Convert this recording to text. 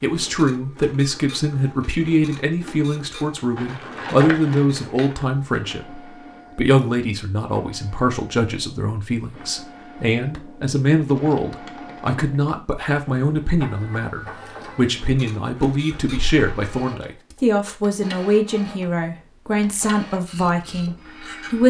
It was true that Miss Gibson had repudiated any feelings towards Reuben other than those of old-time friendship, but young ladies are not always impartial judges of their own feelings, and, as a man of the world, I could not but have my own opinion on the matter, which opinion I believed to be shared by Thorndyke. Thialf was a Norwegian hero, grandson of Viking, who was